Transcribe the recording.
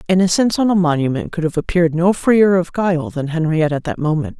Innocence on a monument could have appeared no freer of guile than Henriette at that moment.